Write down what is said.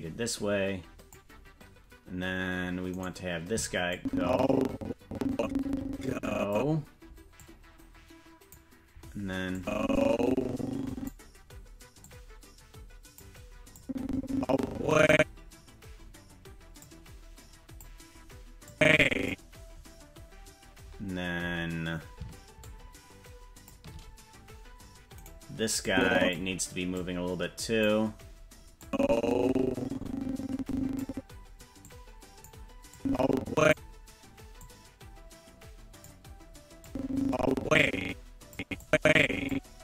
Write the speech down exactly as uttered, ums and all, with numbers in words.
it this way. And then we want to have this guy go. Go. And then go. Away. Hey. And then this guy needs to be moving a little bit too. Oh. Away. Away. Away.